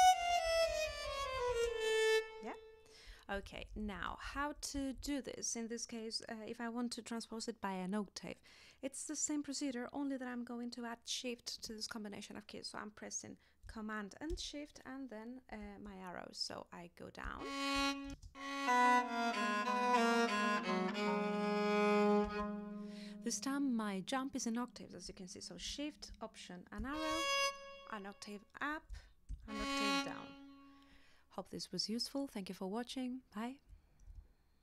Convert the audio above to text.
Yeah? Okay, now how to do this? In this case, if I want to transpose it by an octave, it's the same procedure, only that I'm going to add shift to this combination of keys. So I'm pressing Command and Shift and then my arrows. So I go down. This time my jump is in octaves, as you can see. So Shift, Option, an arrow, an octave up, an octave down. Hope this was useful. Thank you for watching. Bye.